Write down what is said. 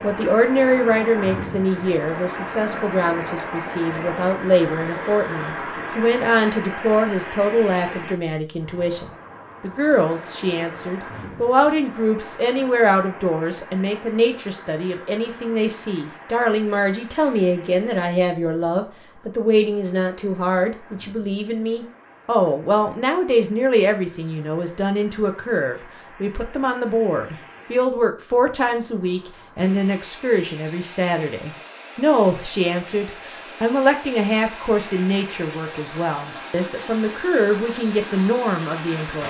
What the ordinary writer makes in a year, the successful dramatist receives without labour in a fortnight." He went on to deplore his total lack of dramatic intuition. "The girls," she answered, "go out in groups anywhere out of doors, and make a nature study of anything they see. Darling Margie, tell me again that I have your love, that the waiting is not too hard, that you believe in me." "Oh, well, nowadays nearly everything, you know, is done into a curve. We put them on the board. Field work 4 times a week, and an excursion every Saturday." "No," she answered, "I'm electing a half course in nature work as well. Is that from the curve we can get the norm of the employment.